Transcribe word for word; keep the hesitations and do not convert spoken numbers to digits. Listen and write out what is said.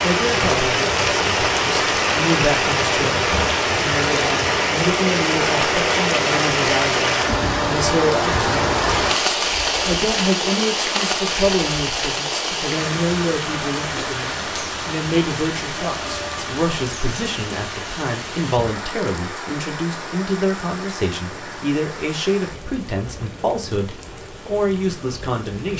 I do apologize. Let me back to this chair. And we're going to be making a beautiful picture that really desired one. And this way I can, I don't have any excuse for troubling you with business because I know you are deeply interested in it, and it may divert your thoughts. Russia's position at the time involuntarily introduced into their conversation either a shade of pretense and falsehood or a useless condemnation